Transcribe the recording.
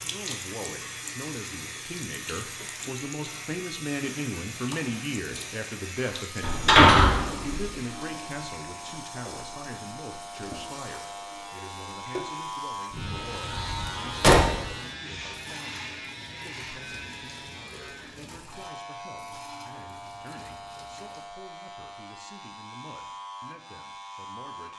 Earl of Warwick, known as the Kingmaker, was the most famous man in England for many years after the death of Henry VIII. He lived in a great castle with 2 towers higher than most church spires. It is one of the handsomest dwellings in the world. They heard cries for help, and, turning, saw a poor leper who was sinking in the mud, met them, but Margaret